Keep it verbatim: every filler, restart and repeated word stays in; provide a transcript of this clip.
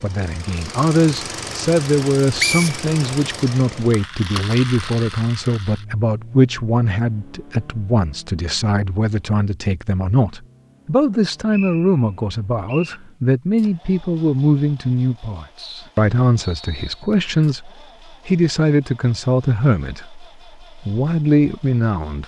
But then again, others said there were some things which could not wait to be laid before the council, but about which one had at once to decide whether to undertake them or not. About this time a rumor got about that many people were moving to new parts. To write answers to his questions, he decided to consult a hermit, widely renowned